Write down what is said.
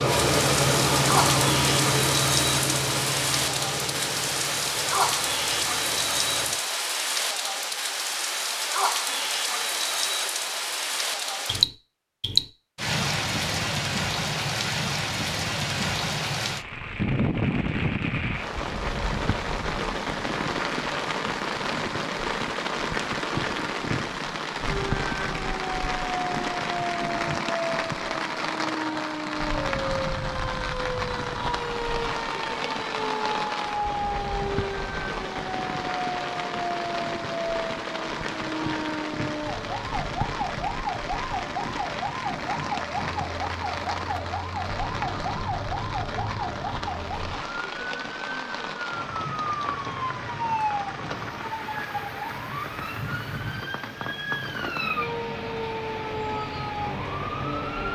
(no speech)